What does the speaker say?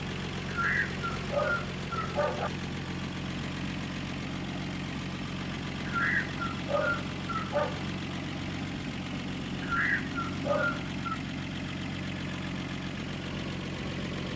(no speech)